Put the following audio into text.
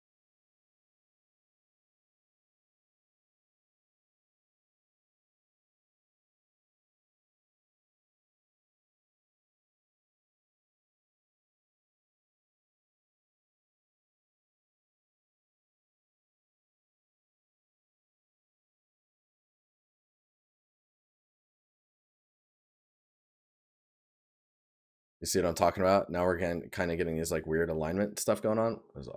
You see what I'm talking about? Now we're kind of getting these like weird alignment stuff going on.